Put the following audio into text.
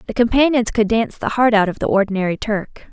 The companions could dance the heart out of the ordinary Turk.